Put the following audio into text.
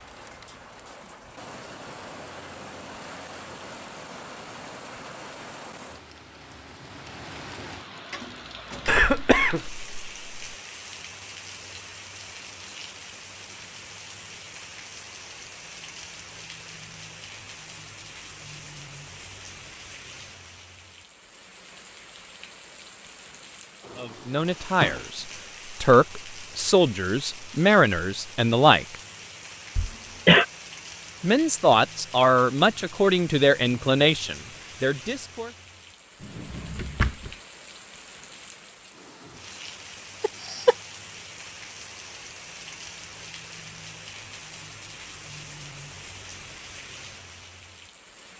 Of Nonetires, Turk, soldiers, mariners, and the like. Men's thoughts are much according to their inclination. Their discourse